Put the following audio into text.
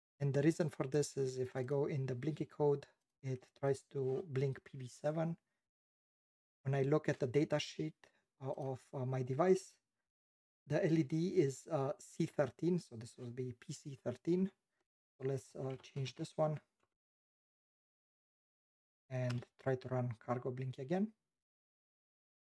And the reason for this is if I go in the Blinky code, it tries to blink PB7. When I look at the data sheet of my device, the LED is C13, so this will be PC13. So let's change this one and try to run Cargo Blinky again.